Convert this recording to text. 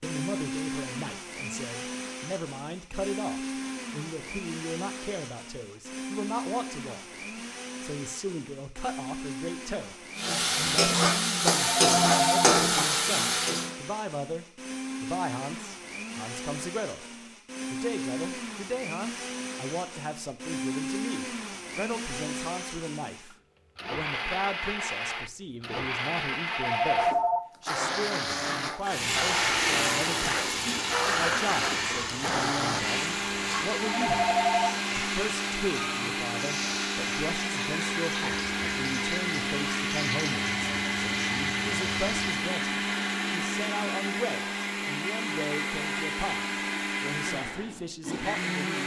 Your mother gave her a knife and said, "Never mind, cut it off. When you are clean, you will not care about toes. You will not want to walk." So the silly girl cut off her great toe. Goodbye, Mother. Goodbye, Hans. Hans comes to Gretel. "Good day, Gretel." "Good day, Hans. I want to have something given to me." Gretel presents Hans with a knife. But when the proud princess perceived that he was not her equal in birth, she scorned him and required him first to share another task. "My child," said he, "what will you have?" "The first twig, your father, that brushes against your hat when you turn your face to come homewards," said she. His request was granted. He set out on his way, and one day came to a pond, where he saw 3 fishes caught in the